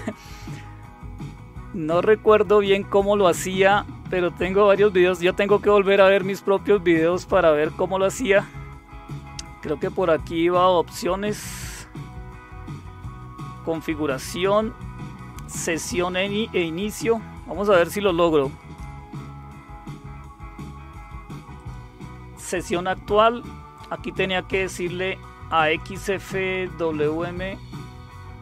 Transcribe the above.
No recuerdo bien cómo lo hacía, pero tengo varios videos. Yo tengo que volver a ver mis propios videos para ver cómo lo hacía. Creo que por aquí iba a opciones, configuración, sesión e inicio. Vamos a ver si lo logro. Sesión actual. Aquí tenía que decirle a XFWM